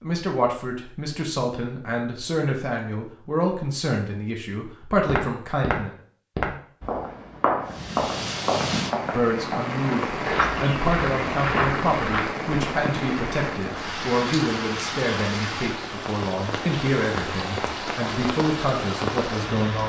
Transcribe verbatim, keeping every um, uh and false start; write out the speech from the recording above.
Mister Watford, Mister Sultan, and Sir Nathaniel were all concerned in the issue, partly from kindness birds unmoved, and partly on account of their property, which had to be protected, or we would have spared them in case before long, and hear everything, and be fully conscious of what was going on.